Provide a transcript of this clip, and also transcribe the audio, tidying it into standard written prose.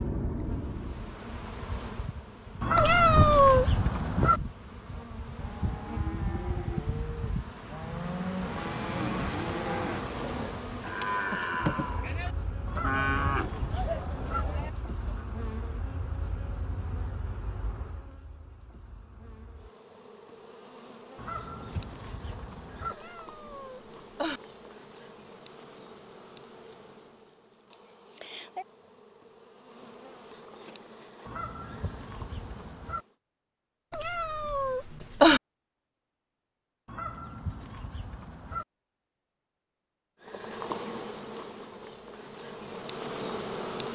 (no speech)